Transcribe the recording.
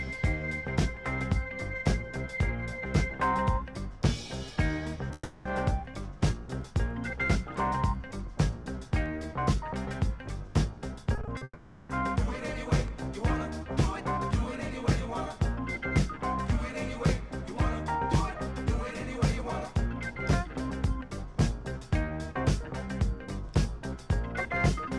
(no speech)